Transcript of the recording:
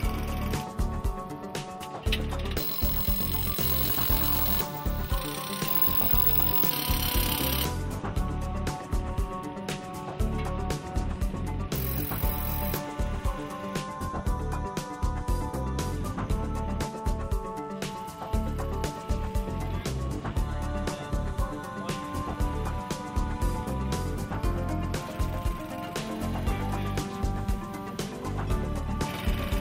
(no speech)